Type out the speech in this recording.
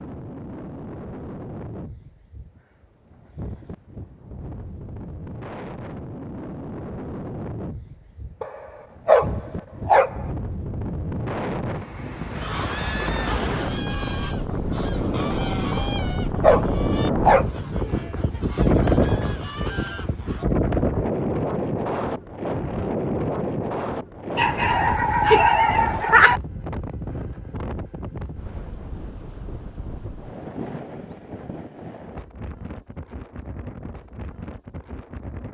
(no speech)